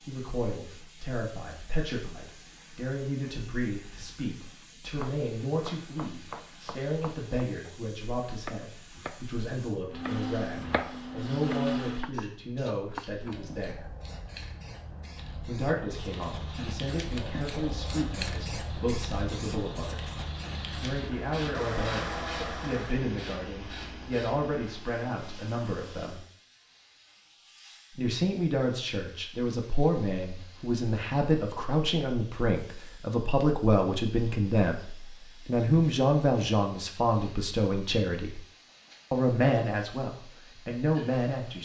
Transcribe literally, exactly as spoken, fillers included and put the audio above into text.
He recoiled, terrified, petrified, daring neither to breathe, to speak, to remain, nor to flee, staring at the beggar who had dropped his head, which was enveloped in a rag, and no longer appeared to know that he was there. When darkness came on, he descended and carefully scrutinized both sides of the boulevard. During the hour ordained, he had been in the garden. He had already spread out a number of them. Near Saint Médard's church there was a poor man who was in the habit of crouching on the brink of a public well which had been condemned, and on whom Jean Valjean was fond of bestowing charity. For a man as well, and no man at